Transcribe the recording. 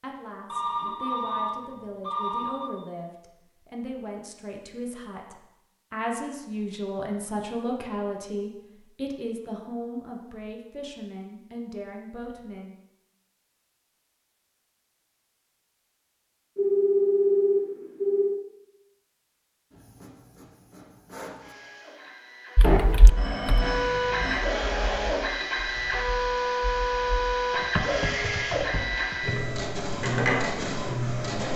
At last, they arrived at the village where the ogre lived, and they went straight to his hut. As is usual in such a locality, it is the home of brave fishermen and daring boatmen.